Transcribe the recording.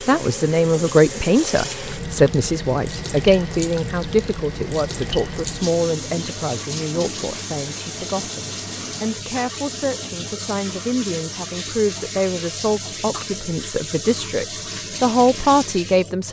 "That was the name of a great painter," said Mrs. White, again feeling how difficult it was to talk to a small and enterprising New York boy, saying she'd forgotten. And careful searching for signs of Indians having proved that they were the sole occupants of the district, the whole party gave themselves